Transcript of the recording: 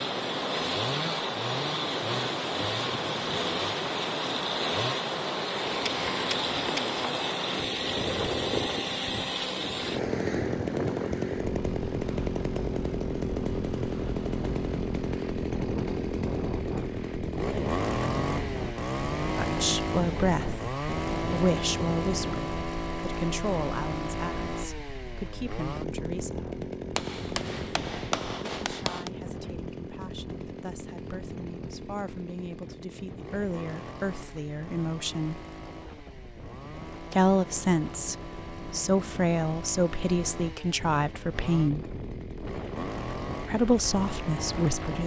Or a breath, a wish or a whisper could control Alan's acts, could keep him from Teresa. The shy, hesitating compassion that thus had birth in me was far from being able to defeat the earlier, earthlier emotion. Gall of sense, so frail, so piteously contrived for pain. Incredible softness, whispered